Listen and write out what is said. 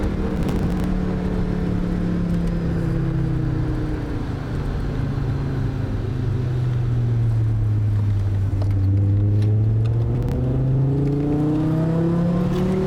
(no speech)